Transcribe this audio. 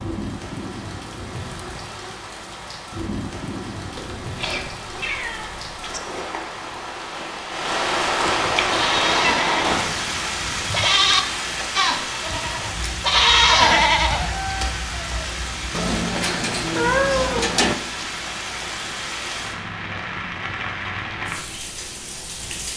(no speech)